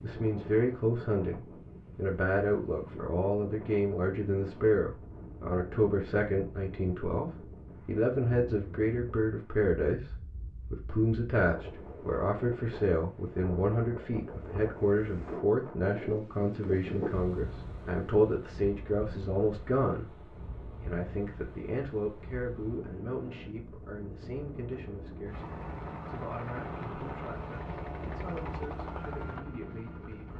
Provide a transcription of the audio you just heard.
This means very close hunting and a bad outlook for all other game larger than the sparrow. On October 2nd, 1912, 11 heads of greater bird of paradise, with plumes attached, were offered for sale within 100 feet of the headquarters of the 4th National Conservation Congress. I am told that the sage grouse is almost gone, and I think that the antelope, caribou, and mountain sheep are in the same condition of scarcity. It's an automatic. It's not observed.